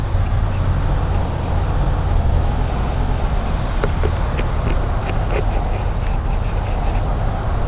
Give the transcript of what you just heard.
(no speech)